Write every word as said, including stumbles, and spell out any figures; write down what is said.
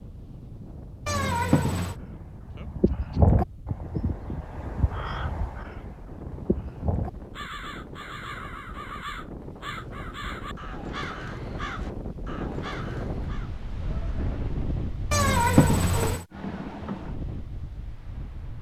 (no speech)